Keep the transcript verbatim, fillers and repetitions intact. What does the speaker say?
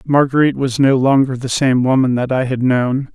Marguerite was no longer the same woman that I had known.